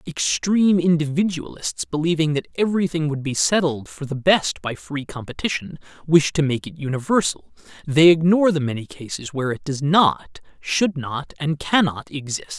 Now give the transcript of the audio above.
extreme individualists believing that everything would be settled for the best by free competition wish to make it universal. They ignore the many cases where it does not, should not, and cannot exist.